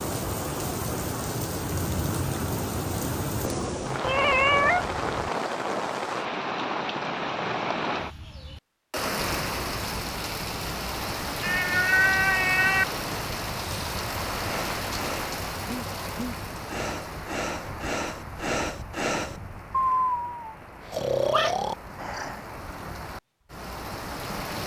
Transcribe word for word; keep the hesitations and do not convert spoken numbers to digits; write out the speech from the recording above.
(no speech)